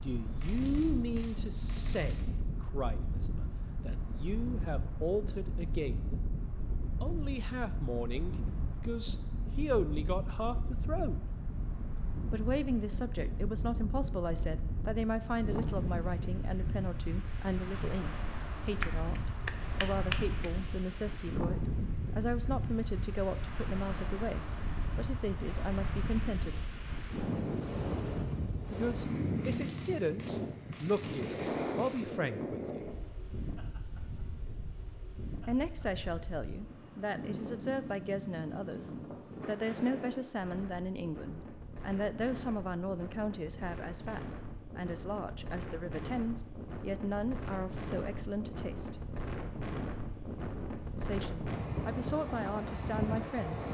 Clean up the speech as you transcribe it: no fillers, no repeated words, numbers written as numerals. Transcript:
"Do you mean to say," cried Elizabeth, "that you have altered again?" "Only half mourning, 'cause he only got half the throne." But waiving this subject, it was not impossible, I said, that they might find a little of my writing, and a pen or two, and a little ink. Hated art, or rather hateful the necessity for it, as I was not permitted to go up to put them out of the way. But if they did, I must be contented. "Because if it didn't, look here, I'll be frank with you." And next I shall tell you, that it is observed by Gesner and others, that there is no better salmon than in England, and that though some of our northern counties have as fat, and as large, as the river Thames, yet none are of so excellent a taste. Sation. I besought my aunt to stand my friend,